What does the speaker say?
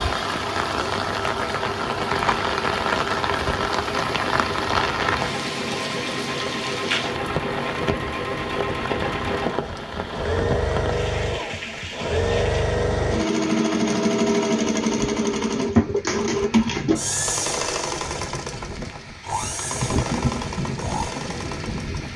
(no speech)